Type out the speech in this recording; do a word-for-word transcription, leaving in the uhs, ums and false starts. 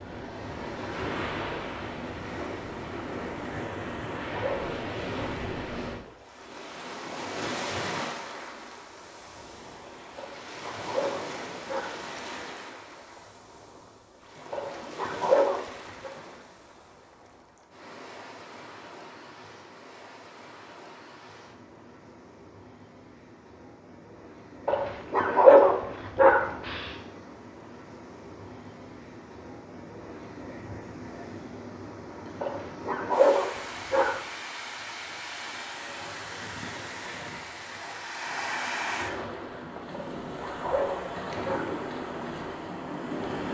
(no speech)